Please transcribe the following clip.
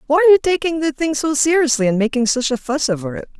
Why are you taking the thing so seriously and making such a fuss over it?